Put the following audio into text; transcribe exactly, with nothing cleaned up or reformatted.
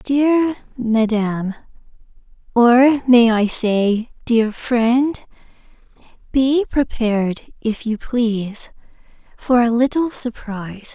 Dear Madame, or may I say, dear friend, be prepared, if you please, for a little surprise.